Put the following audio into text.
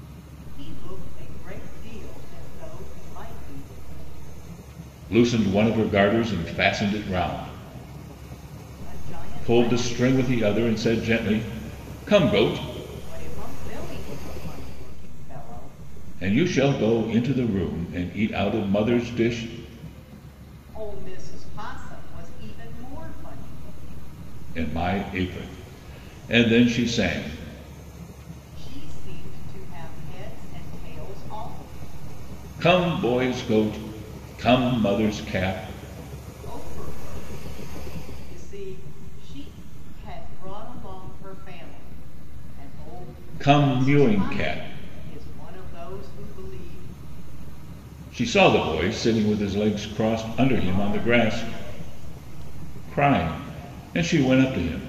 He looked a great deal as though he might be. Loosened one of her garters and fastened it round. Pulled the string with the other and said gently, "Come, goat, and you shall go into the room and eat out of Mother's dish." Old Mrs. Possum was even more funny. "In my apron." And then she sang. She seemed to have heads and tails all. "Come, boy's goat, come, Mother's calf." Over her. You see, she had brought along her family. An old "Come, mewing cat." She saw the boy sitting with his legs crossed under him on the grass, crying, and she went up to him.